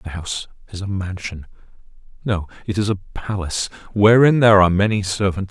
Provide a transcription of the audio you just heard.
The house is a mansion. No, it is a palace, wherein there are many servants,